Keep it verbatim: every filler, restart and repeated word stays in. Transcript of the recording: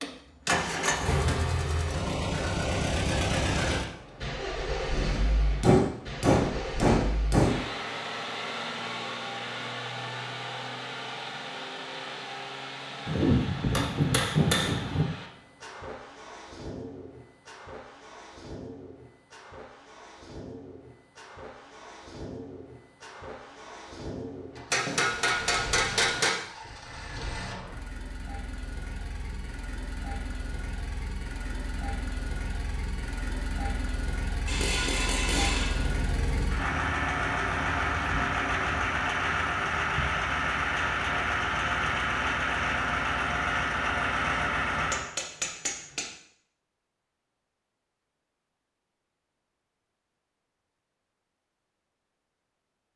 (no speech)